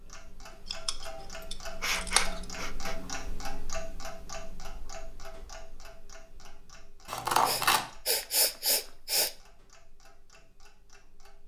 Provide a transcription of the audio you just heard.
(no speech)